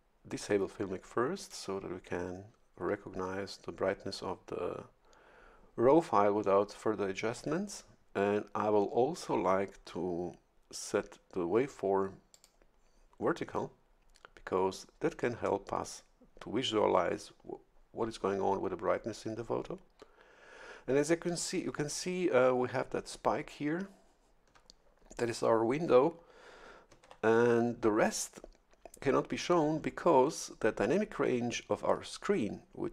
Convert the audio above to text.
disable filmic first so that we can recognize the brightness of the raw file without further adjustments. And I will also like to set the waveform vertical, because that can help us to visualize what is going on with the brightness in the photo. And as you can see we have that spike here. That is our window, and the rest cannot be shown because the dynamic range of our screen, which